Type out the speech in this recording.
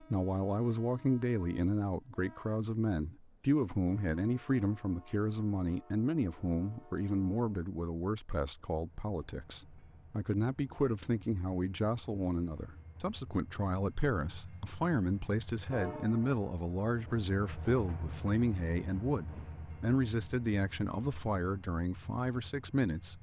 Now while I was walking daily in and out great crowds of men, few of whom had any freedom from the cares of money, and many of whom were even morbid with a worse pest called politics, I could not be quit of thinking how we jostle one another. Subsequent trial at Paris, a fireman placed his head in the middle of a large brazier filled with flaming hay and wood, and resisted the action of the fire during 5 or 6 minutes,